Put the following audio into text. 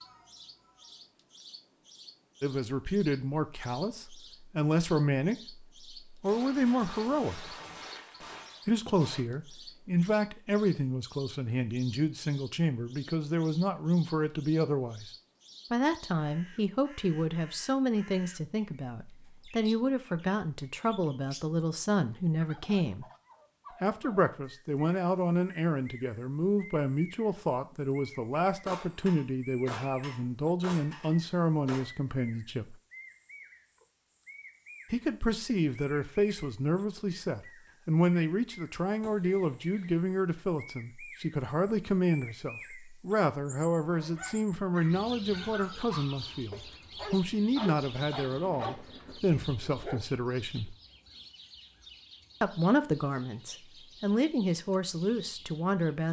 It was reputed more callous and less romantic, or were they more heroic? It is close here. In fact, everything was close and handy in Jude's single chamber because there was not room for it to be otherwise. By that time, he hoped he would have so many things to think about that he would have forgotten to trouble about the little son who never came. After breakfast, they went out on an errand together, moved by a mutual thought that it was the last opportunity they would have of indulging in unceremonious companionship. He could perceive that her face was nervously set, and when they reached the trying ordeal of Jude giving her to Phillotson, she could hardly command herself. Rather, however, as it seemed from her knowledge of what her cousin must feel, whom she need not have had there at all, than from self-consideration. Up one of the garments, and leaving his horse loose to wander about